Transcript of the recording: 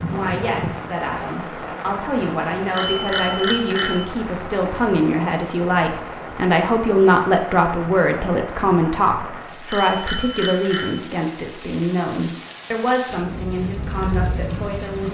Why, yes, said Adam. I'll tell you what I know because I believe you can keep a still tongue in your head if you like, and I hope you'll not let drop a word till it's common talk, for I've particular reasons against its being known. There was something in his conduct that Thorfinn